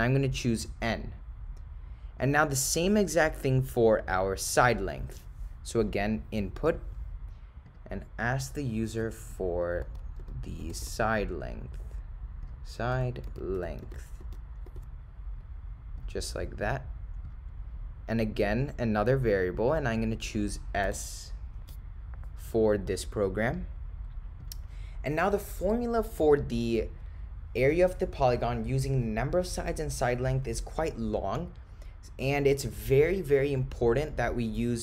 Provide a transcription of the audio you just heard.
I'm going to choose n. And now the same exact thing for our side length. So again, input, and ask the user for the side length. Just like that. And again, another variable, and I'm going to choose s for this program. And now the formula for the area of the polygon using the number of sides and side length is quite long, and it's very, very important that we use